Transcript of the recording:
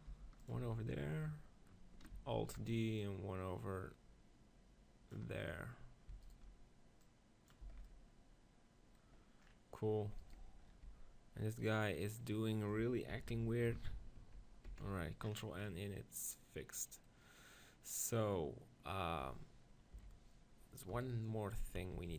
One over there, Alt D, and one over there. Cool. And this guy is doing really acting weird. Alright, Control N in, it's fixed. So there's one more thing we need